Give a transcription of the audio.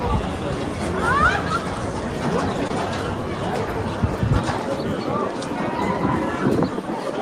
(no speech)